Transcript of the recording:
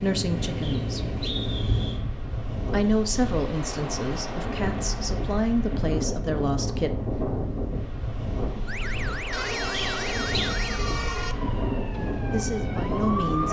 Nursing chickens. I know several instances of cats supplying the place of their lost kitten. This is by no means